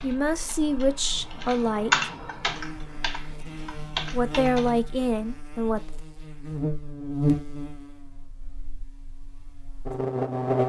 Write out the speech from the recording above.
You must see which are like, what they are like in, and what